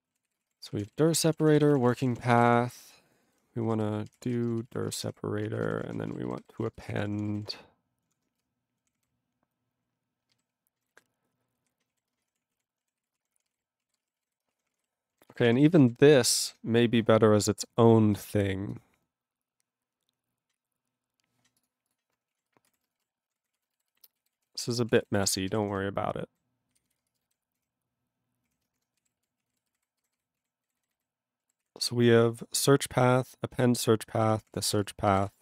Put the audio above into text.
So we have dir separator, working path. We want to do dir separator, and then we want to append okay, and even this may be better as its own thing. This is a bit messy, don't worry about it. So we have search path, append search path, the search path,